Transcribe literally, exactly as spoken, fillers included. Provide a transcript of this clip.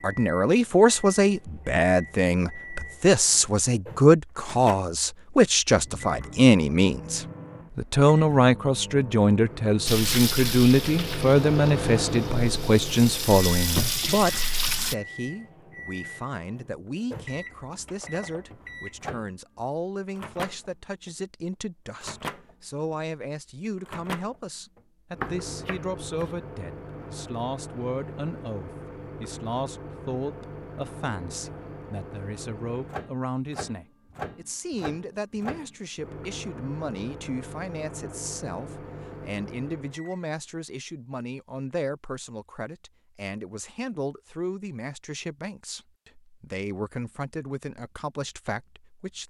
Ordinarily, force was a bad thing, but this was a good cause, which justified any means. The tone of Rycroft's rejoinder tells of his incredulity, further manifested by his questions following. But, said he, we find that we can't cross this desert, which turns all living flesh that touches it into dust. So I have asked you to come and help us. At this he drops over dead, his last word an oath, his last thought a fancy, that there is a rope around his neck. It seemed that the mastership issued money to finance itself, and individual masters issued money on their personal credit, and it was handled through the mastership banks. They were confronted with an accomplished fact which